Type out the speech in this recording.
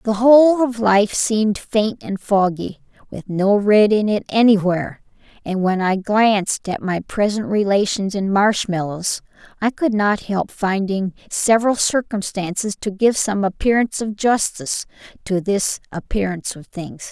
The whole of life seemed faint and foggy, with no red in it anywhere, and when I glanced at my present relations in Marshmallows, I could not help finding several circumstances to give some appearance of justice to this appearance of things.